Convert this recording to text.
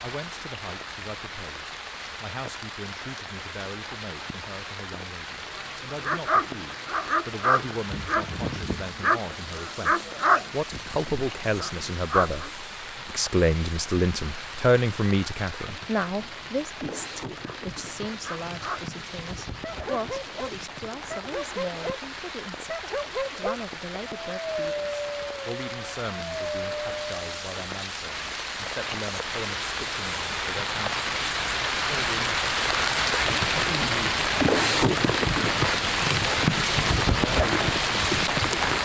I went to the Heights as I proposed. My housekeeper entreated me to bear a little note from her to her young lady, and I did not refuse, for the worthy woman was not conscious of anything odd in her request. "What culpable carelessness in her brother!" exclaimed Mr. Linton, turning from me to Catherine. Now, this beast, which seems so large to Cecilia, was for this class a very small, little insect, one of the ladybird beetles. All evening sermons were being catechised by their manservant, and set to learn a poem of Scripture names for their counterfeits. What a room this was! Nothing moved the heart of Mrs. Linton so much as the soft, sweet, murmuring sound of music.